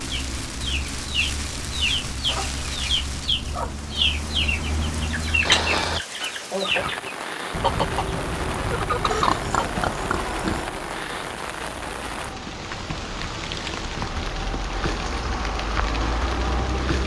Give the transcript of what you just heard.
(no speech)